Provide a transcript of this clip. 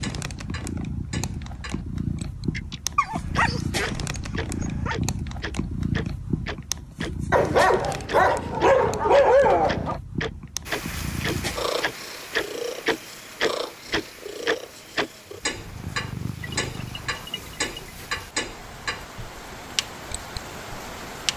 (no speech)